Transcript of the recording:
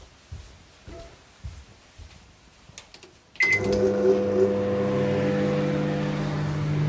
(no speech)